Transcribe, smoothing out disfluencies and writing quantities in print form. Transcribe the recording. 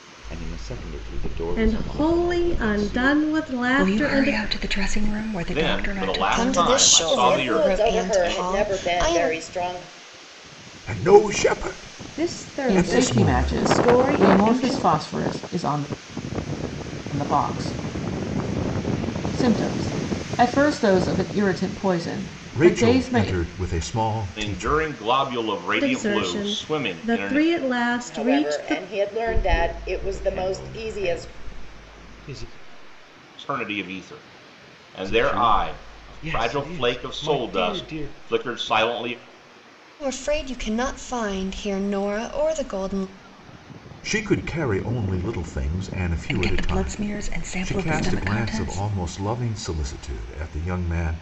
And in a second or two, the door was wholly undone with laughter. Will you hurry out to the dressing room where the doctor and I took to this show? My feelings over her had never been very strong. And no shepherd. This third safety matches. Story the amorphous phosphorus is on the box. Symptoms. At first those of an irritant poison. Rachel entered with a small enduring globule of radiant blue swimming. The three at last reached and he had learned that it was the most easiest eternity of ether. And their eye, a fragile flake of soul dust, flickered silently. I'm afraid you cannot find here Nora or the golden. She could carry only little things and a few at a time. Blood smears and sample she cast a glance of almost loving solicitude at the young man.